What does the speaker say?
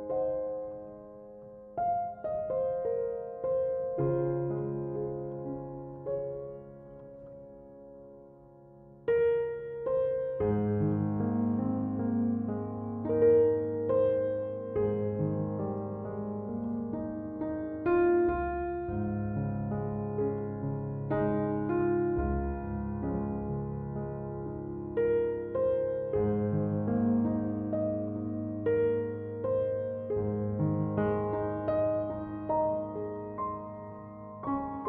(no speech)